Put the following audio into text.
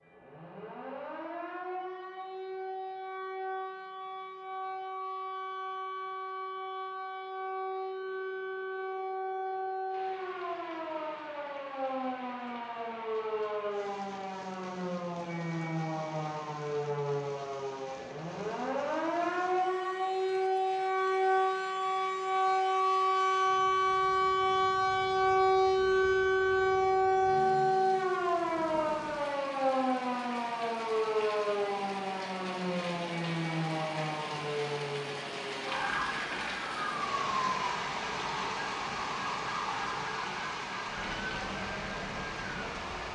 (no speech)